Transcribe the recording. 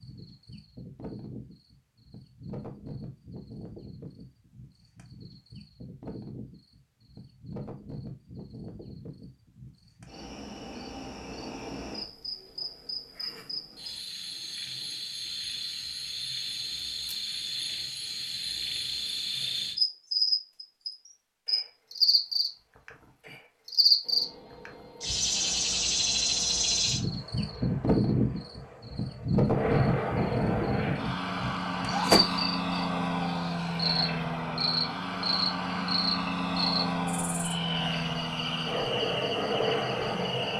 (no speech)